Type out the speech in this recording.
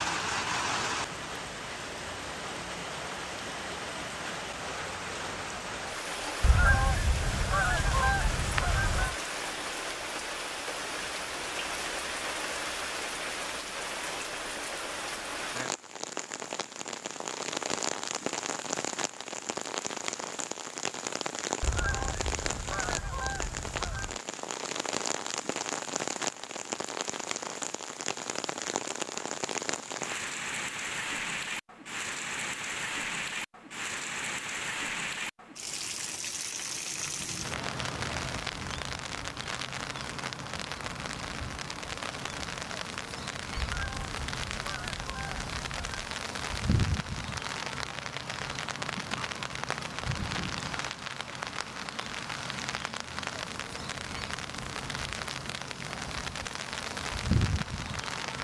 (no speech)